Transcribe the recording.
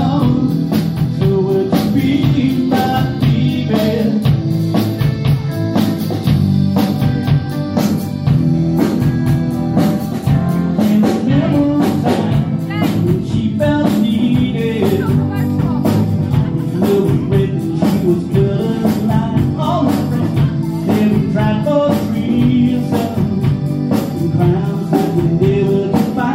(no speech)